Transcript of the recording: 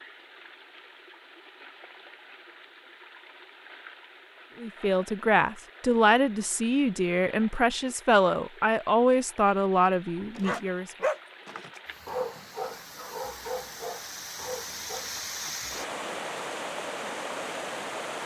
We fail to grasp. Delighted to see you, dear, and precious fellow. I always thought a lot of you. Meet your response.